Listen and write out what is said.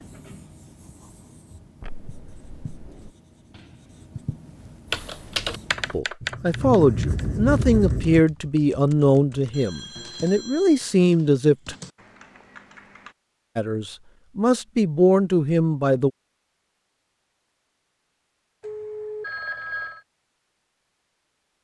I followed you. Nothing appeared to be unknown to him, and it really seemed as if matters must be borne to him by the